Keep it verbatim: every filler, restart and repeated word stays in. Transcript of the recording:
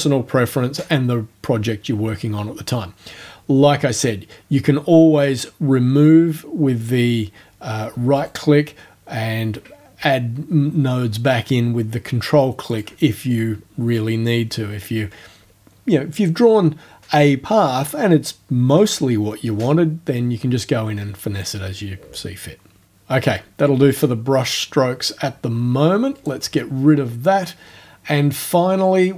personal preference and the project you're working on at the time. Like I said, you can always remove with the uh, right click and add nodes back in with the control click if you really need to. If you, you know, if you've drawn a path and it's mostly what you wanted, then you can just go in and finesse it as you see fit. Okay, that'll do for the brush strokes at the moment. Let's get rid of that. And finally,